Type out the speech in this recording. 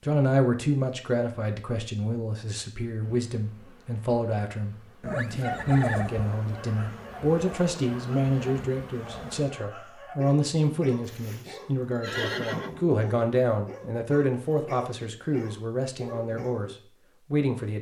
John and I were too much gratified to question Willis's superior wisdom and followed after him, intent only on getting home to dinner. Boards of trustees, managers, directors, etc. were on the same footing as committees in regard to our friend. Cool had gone down, and the third and fourth officers' crews were resting on their oars, waiting for the